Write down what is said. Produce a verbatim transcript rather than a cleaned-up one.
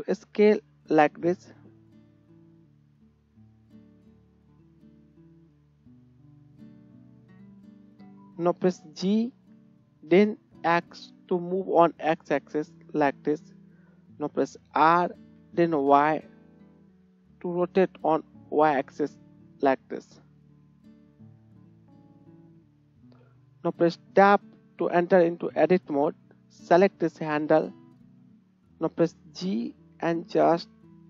scale like this. Now press G, then X to move on X-axis like this. Now press R, then Y to rotate on Y-axis like this. Now press Tab to enter into edit mode. Select this handle. Now press G and just